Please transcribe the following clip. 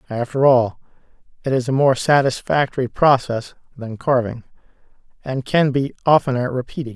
After all, it is a more satisfactory process than carving, and can be oftener repeated.